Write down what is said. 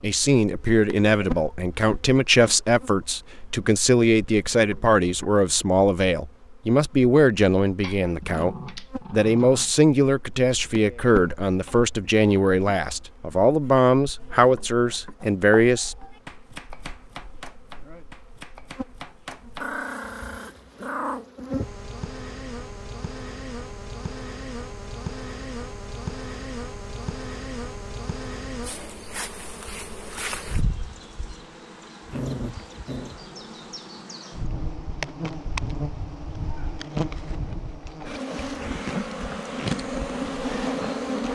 A scene appeared inevitable, and Count Timachev's efforts to conciliate the excited parties were of small avail. "You must be aware, gentlemen," began the Count, "that a most singular catastrophe occurred on the 1st of January last. Of all the bombs, howitzers, and various